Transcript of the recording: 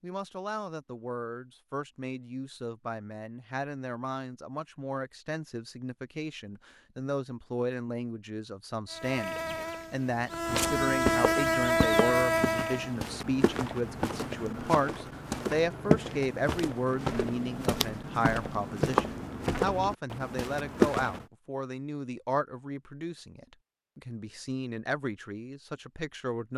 We must allow that the words, first made use of by men, had in their minds a much more extensive signification than those employed in languages of some standing, and that, considering how ignorant they were of the division of speech into its constituent parts, they at first gave every word the meaning of an entire proposition. How often have they let it go out before they knew the art of reproducing it? It can be seen in every tree. Such a picture would